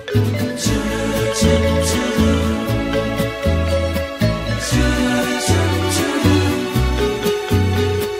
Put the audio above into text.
(no speech)